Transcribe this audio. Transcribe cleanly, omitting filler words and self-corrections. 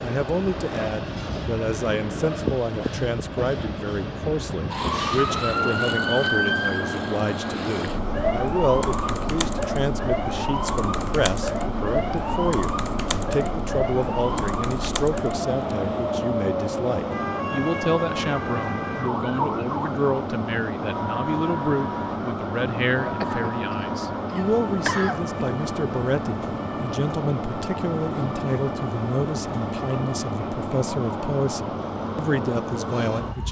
I have only to add that as I am sensible I have transcribed it very coarsely, which after having altered it I was obliged to do, I will, if you please to transmit the sheets from the press, correct it for you, and take the trouble of altering any stroke of satire which you may dislike. You will tell that chaperone you are going to order the girl to marry that knobby little brute with the red hair and fairy eyes. You will receive this by Mr. Baretti, a gentleman particularly entitled to the notice and kindness of the Professor of Poesy. Every death is violent which